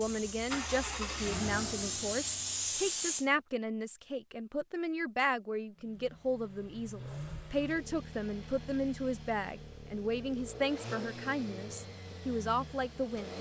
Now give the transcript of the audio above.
Woman again, just as he is mounting his horse. Take this napkin and this cake, and put them in your bag where you can get hold of them easily. Peter took them and put them into his bag, and waving his thanks for her kindness, he was off like the wind.